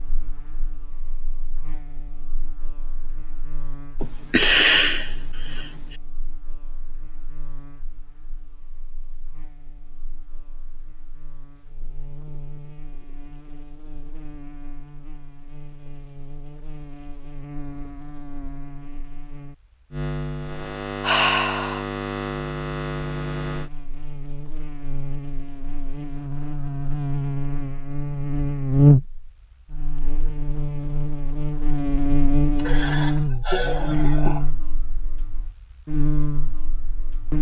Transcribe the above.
(no speech)